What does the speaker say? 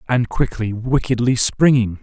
and quickly, wickedly springing.